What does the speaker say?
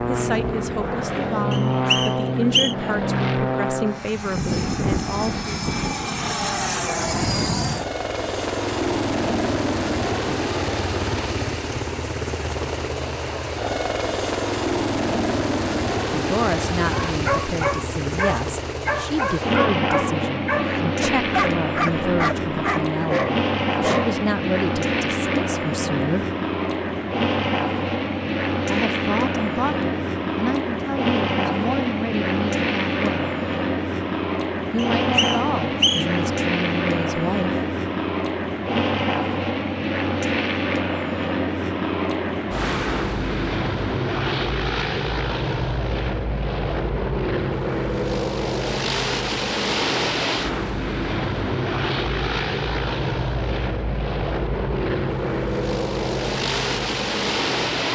His sight is hopelessly gone, but the injured parts were progressing favorably, and all 3 Dolores, not being prepared to say yes, she deferred a decision and checked Flo on the verge of a finality, for she was not ready to dismiss her suitor. I have thought and thought, and I can tell you I was more than ready to meet him halfway. You might have it all as Miss Tremaniel's wife.